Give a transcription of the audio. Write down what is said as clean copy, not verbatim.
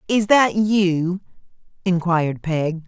"Is that you?" inquired Peg.